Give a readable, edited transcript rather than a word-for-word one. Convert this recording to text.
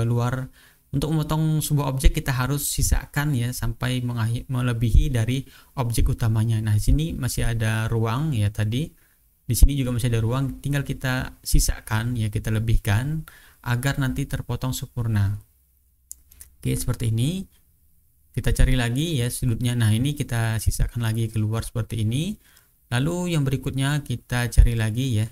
luar. Untuk memotong sebuah objek kita harus sisakan ya sampai melebihi dari objek utamanya. Nah, di sini masih ada ruang ya tadi. Di sini juga masih ada ruang, tinggal kita sisakan ya, kita lebihkan agar nanti terpotong sempurna. Oke, seperti ini. Kita cari lagi ya sudutnya. Nah, ini kita sisakan lagi keluar seperti ini. Lalu yang berikutnya kita cari lagi ya.